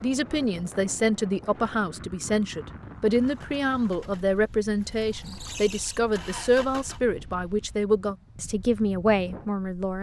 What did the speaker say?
These opinions they sent to the upper house to be censured, but in the preamble of their representation they discovered the servile spirit by which they were got. "To give me away," murmured Laura.